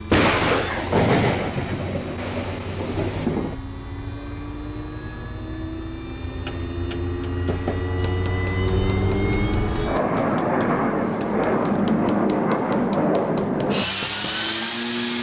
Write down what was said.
(no speech)